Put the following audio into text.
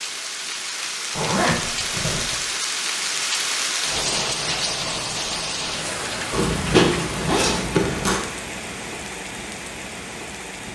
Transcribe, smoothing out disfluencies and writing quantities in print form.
(no speech)